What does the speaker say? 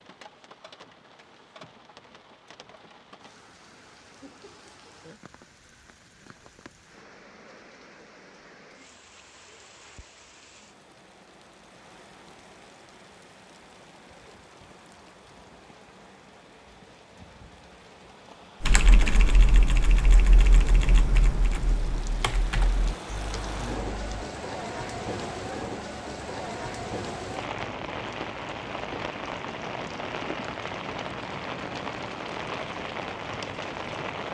(no speech)